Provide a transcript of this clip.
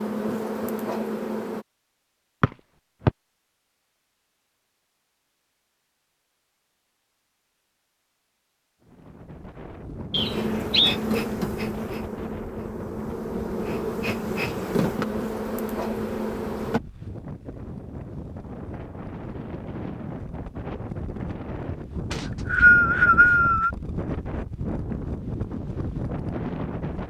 (no speech)